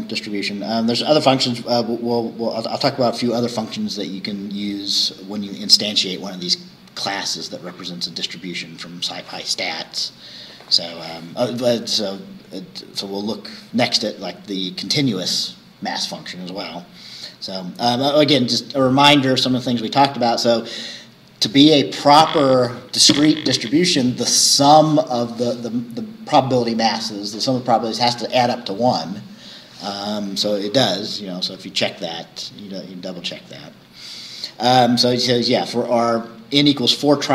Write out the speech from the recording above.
distribution. There's other functions. I'll talk about a few other functions that you can use when you instantiate one of these classes that represents a distribution from SciPy stats. So we'll look next at like the continuous mass function as well. So again, just a reminder of some of the things we talked about. So to be a proper discrete distribution, the sum of the probability masses, the sum of probabilities has to add up to 1. So it does, so if you check that, you double check that. So it says, yeah, for our n equals 4